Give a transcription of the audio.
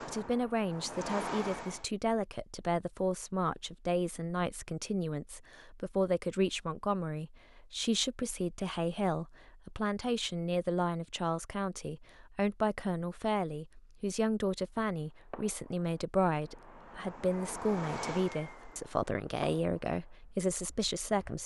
It had been arranged that as Edith was too delicate to bear the forced march of days and nights' continuance before they could reach Montgomery, she should proceed to Hay Hill, a plantation near the line of Charles County, owned by Colonel Fairley, whose young daughter Fanny, recently made a bride, had been the schoolmate of Edith. Fotheringay a year ago is a suspicious circumstance.